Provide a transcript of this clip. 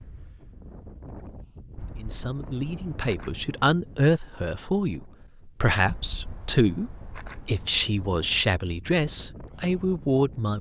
In some leading paper should unearth her for you. Perhaps, too, if she was shabbily dressed, a reward might